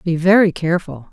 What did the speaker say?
Be very careful.